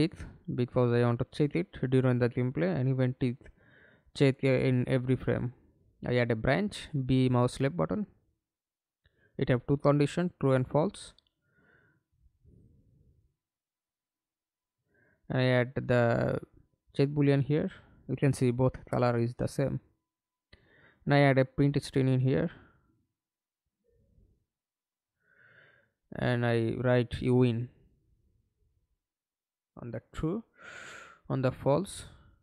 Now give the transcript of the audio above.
teeth because I want to cheat it during the gameplay and even teeth cheat in every frame. I add a branch, B mouse left button. It have two conditions, true and false. I add the check boolean here. You can see both color is the same. And I add a print string in here. And I write you win on the true, on the false